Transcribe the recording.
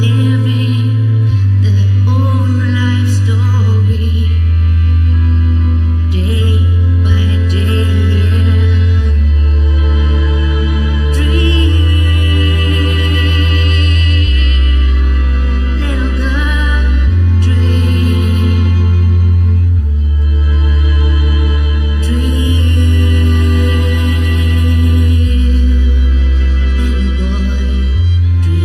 (no speech)